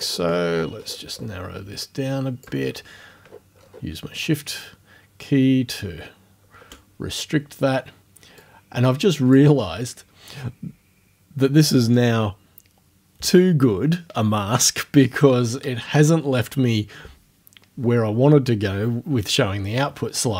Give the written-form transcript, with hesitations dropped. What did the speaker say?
so. Let's just narrow this down a bit. Use my shift key to restrict that. And I've just realized that this is now too good a mask because it hasn't left me where I wanted to go with showing the output slide.